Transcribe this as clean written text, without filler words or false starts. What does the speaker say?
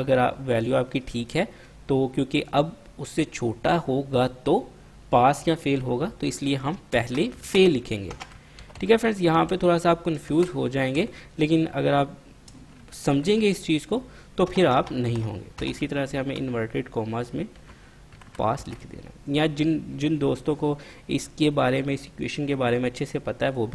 अगर वैल्यू आपकी ठीक है तो क्योंकि अब उससे छोटा होगा तो पास या फेल होगा, तो इसलिए हम पहले फेल लिखेंगे। ठीक है फ्रेंड्स, यहाँ पे थोड़ा सा आप कंफ्यूज हो जाएंगे, लेकिन अगर आप समझेंगे इस चीज़ को तो फिर आप नहीं होंगे। तो इसी तरह से हमें इन्वर्टेड कॉमास में पास लिख देना। या जिन दोस्तों को इसके बारे में, इस इक्वेशन के बारे में अच्छे से पता है वो